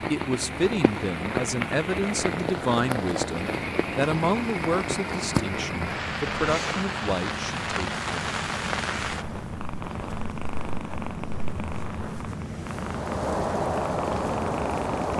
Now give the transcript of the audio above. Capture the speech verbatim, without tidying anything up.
It was fitting then, as an evidence of the divine wisdom, that among the works of distinction, the production of light should take place.